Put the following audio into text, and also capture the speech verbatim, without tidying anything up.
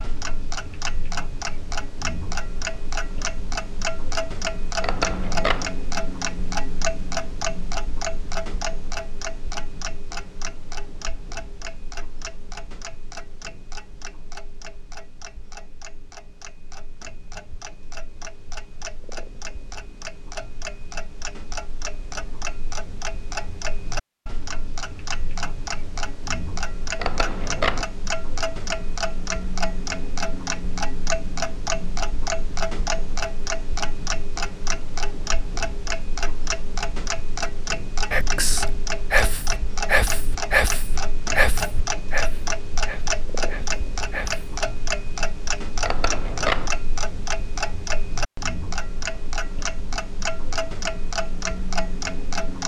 (no speech)